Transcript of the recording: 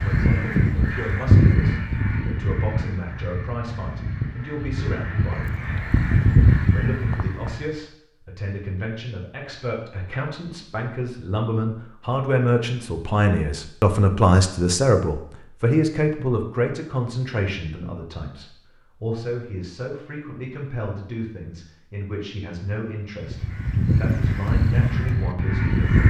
You're muscular into a boxing match or a prize fight, and you'll be surrounded by them. When looking for the osseous, attend a convention of expert accountants, bankers, lumbermen, hardware merchants or pioneers. It often applies to the cerebral, for he is capable of greater concentration than other types. Also, he is so frequently compelled to do things in which he has no interest, that his mind naturally wanders.